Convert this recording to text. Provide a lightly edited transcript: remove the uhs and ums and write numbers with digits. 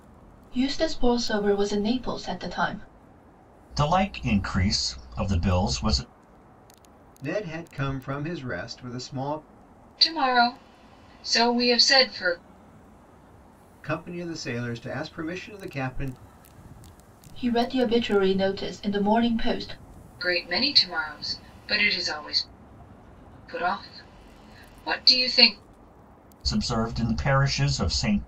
Eustace Borlsover was in Naples at the time. The like increase of the bills was... Ned had come from his rest with a small... Tomorrow. So we have said for... company of the sailors to ask permission of the captain. He read the obituary notice in the Morning Post. Great many tomorrows, but it is always put off. What do you think? It's observed in the parishes of St.